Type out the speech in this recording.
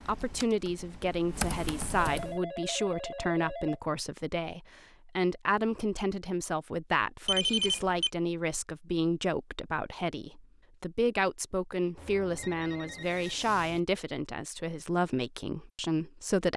Opportunities of getting to Hetty's side would be sure to turn up in the course of the day, and Adam contented himself with that, for he disliked any risk of being joked about Hetty. The big, outspoken, fearless man was very shy and diffident as to his love-making, so that